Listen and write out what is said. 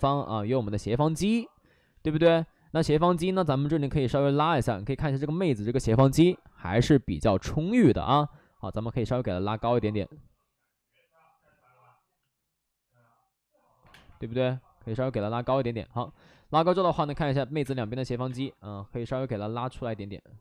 方啊，有我们的斜方肌，对不对？那斜方肌呢，咱们这里可以稍微拉一下，你可以看一下这个妹子这个斜方肌还是比较充裕的啊。好，咱们可以稍微给它拉高一点点，对不对？可以稍微给它拉高一点点。好，拉高之后的话呢，看一下妹子两边的斜方肌，可以稍微给它拉出来一点点。